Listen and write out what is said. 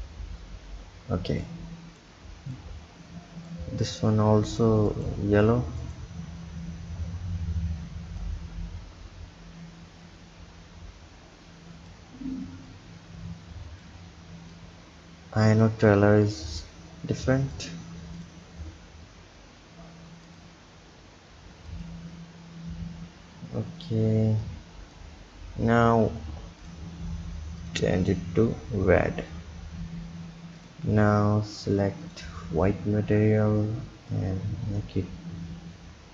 Okay, this one also yellow. I know trailer is different. Okay, now change it to red. Now select white material and make it